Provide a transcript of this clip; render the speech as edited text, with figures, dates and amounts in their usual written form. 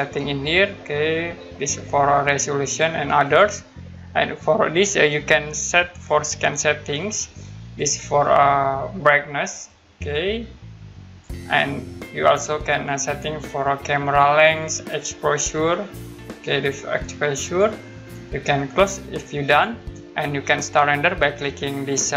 setting in here. Okay, this for resolution and others. And for this you can set for scan settings. This for brightness. Okay, and you also can setting for a camera length, exposure. Okay, this exposure you can close if you done, and you can start render by clicking this